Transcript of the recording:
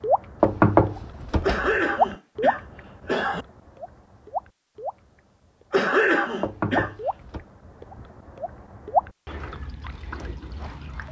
(no speech)